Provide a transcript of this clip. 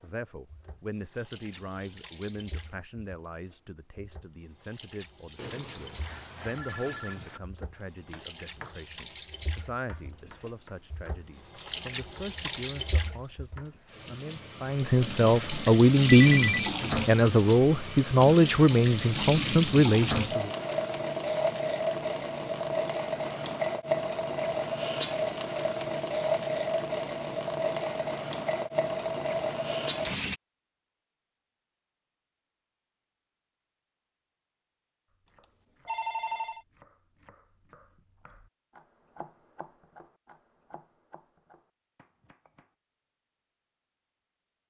Therefore, when necessity drives women to fashion their lives to the taste of the insensitive or the sensual, then the whole thing becomes a tragedy of desecration. Society is full of such tragedies. From the first appearance of consciousness, a man finds himself a willing being, and as a rule, his knowledge remains in constant relation to his